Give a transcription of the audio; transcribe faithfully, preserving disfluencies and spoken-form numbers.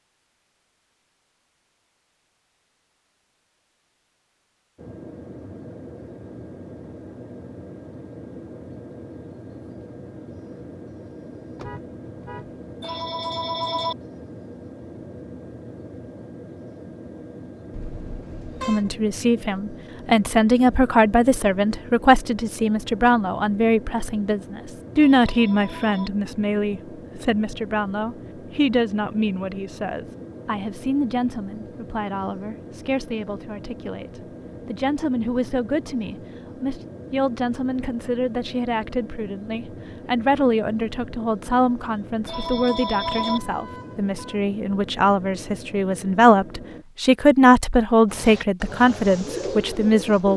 To receive him, and sending up her card by the servant, requested to see Mister Brownlow on very pressing business. "Do not heed my friend, Miss Maylie," said Mister Brownlow. "He does not mean what he says." "I have seen the gentleman," replied Oliver, scarcely able to articulate. "The gentleman who was so good to me." The old gentleman considered that she had acted prudently, and readily undertook to hold solemn conference with the worthy doctor himself. The mystery in which Oliver's history was enveloped, she could not but hold sacred the confidence which the miserable